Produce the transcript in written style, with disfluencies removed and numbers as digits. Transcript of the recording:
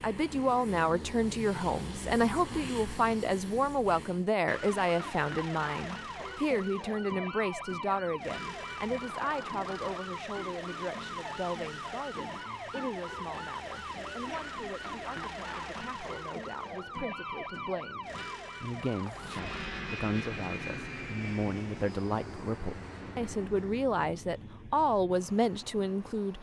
I bid you all now return to your homes, and I hope that you will find as warm a welcome there as I have found in mine." Here he turned and embraced his daughter again, and if his eye traveled over her shoulder in the direction of Belvane's garden, it is a small matter, and one for which the architect of the castle, no doubt, was principally to blame. And again, the guns aroused us in the morning with their delightful report. Hyacinth would realize that all was meant to include